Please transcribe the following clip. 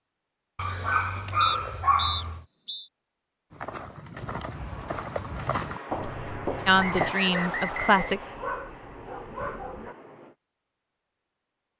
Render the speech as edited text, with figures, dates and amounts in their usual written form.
Beyond the dreams of classic